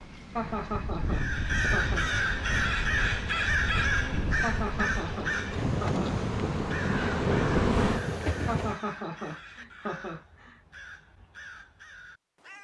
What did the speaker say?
(no speech)